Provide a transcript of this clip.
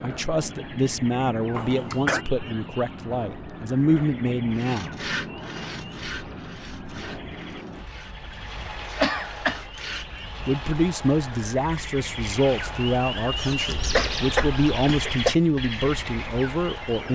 I trust that this matter will be at once put in a correct light, as a movement made now. Would produce most disastrous results throughout our country, which will be almost continually bursting over or